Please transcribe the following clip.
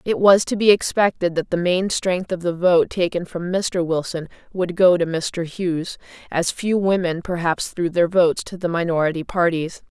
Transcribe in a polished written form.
It was to be expected that the main strength of the vote taken from Mr. Wilson would go to Mr. Hughes, as few women perhaps threw their votes to the minority parties.